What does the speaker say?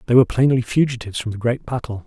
They were plainly fugitives from the great battle.